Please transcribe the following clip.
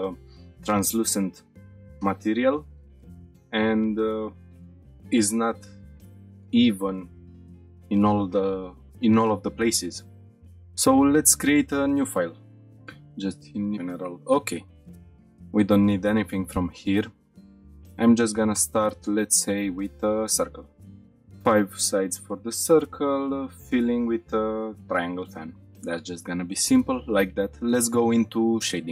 translucent material, and is not even in all of the places. So let's create a new file, just in general. Okay, we don't need anything from here. I'm just gonna start, let's say, with a circle. 5 sides for the circle, filling with a triangle fan. That's just gonna be simple like that. Let's go into shading.